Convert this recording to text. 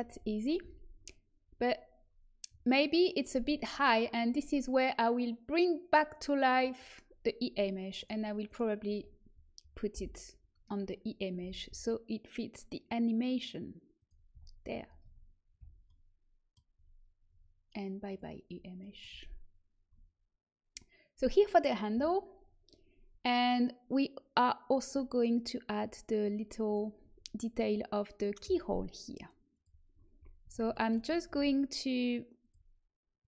That's easy, but maybe it's a bit high, and this is where I will bring back to life the EA mesh, and I will probably put it on the EA mesh so it fits the animation there. And bye bye EA mesh. So here for the handle, and we are also going to add the little detail of the keyhole here. So I'm just going to